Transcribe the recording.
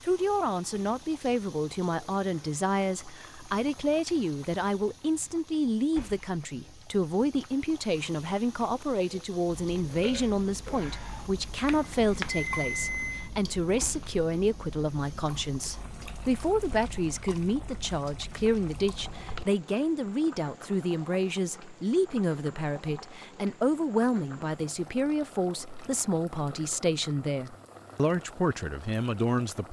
Should your answer not be favourable to my ardent desires, I declare to you that I will instantly leave the country to avoid the imputation of having cooperated towards an invasion on this point, which cannot fail to take place, and to rest secure in the acquittal of my conscience. Before the batteries could meet the charge clearing the ditch, they gained the redoubt through the embrasures, leaping over the parapet and overwhelming by their superior force the small party stationed there. A large portrait of him adorns the